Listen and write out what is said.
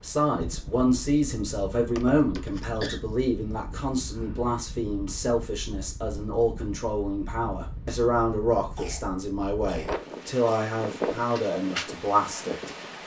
Besides, one sees himself every moment compelled to believe in that constantly blasphemed selfishness as an all-controlling power. Get around a rock that stands in my way, till I have powder enough to blast it.